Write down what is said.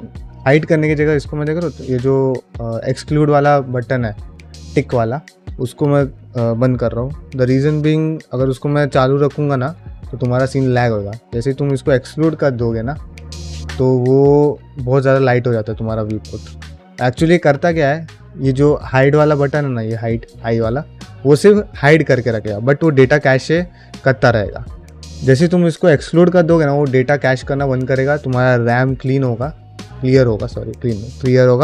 Hide करने की जगह इसको मैं देख रहा हूँ, ये जो एक्सक्लूड वाला बटन है टिक वाला, उसको मैं बंद कर रहा हूँ। द रीज़न बीइंग, अगर उसको मैं चालू रखूँगा ना तो तुम्हारा सीन लैग होगा। जैसे ही तुम इसको एक्सक्लूड कर दोगे ना तो वो बहुत ज़्यादा लाइट हो जाता है तुम्हारा व्यू पोर्ट। एक्चुअली करता क्या है, ये जो हाइड वाला बटन है ना, ये हाई वाला, वो सिर्फ हाइड करके रखेगा, बट वो डेटा कैशे करता रहेगा। जैसे तुम इसको एक्सक्लूड कर दोगे ना, वो डेटा कैश करना बंद करेगा, तुम्हारा रैम क्लियर होगा,